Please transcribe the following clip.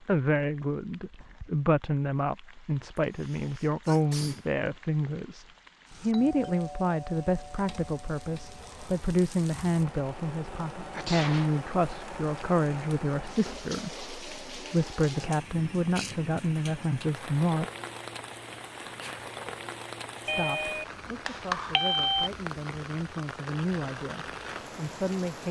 Very good. Button them up in spite of me with your own fair fingers. He immediately replied to the best practical purpose by producing the handbill from his pocket. Can you trust your courage with your sister? Whispered the captain, who had not forgotten the references to Mort. Stopped, looked across the river, frightened under the influence of a new idea, and suddenly